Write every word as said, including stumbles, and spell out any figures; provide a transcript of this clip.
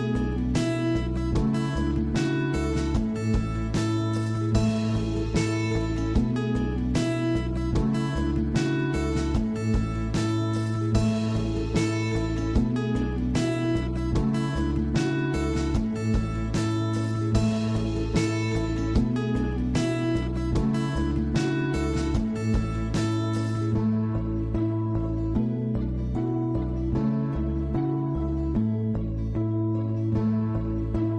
(no speech)